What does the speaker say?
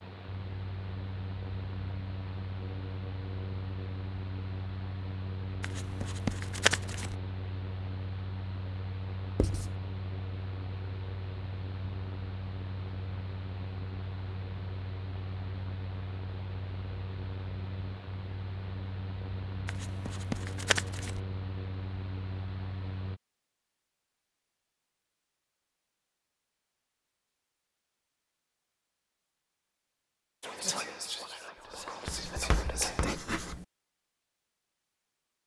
(no speech)